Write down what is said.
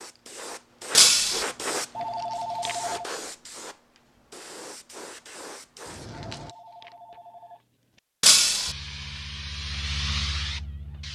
(no speech)